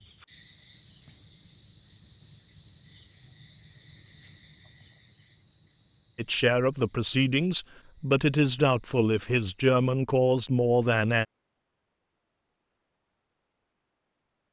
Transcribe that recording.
its share of the proceedings, but it is doubtful if his German caused more than